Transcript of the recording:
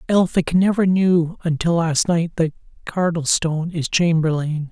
Elphick never knew until last night that Cardlestone is Chamberlain.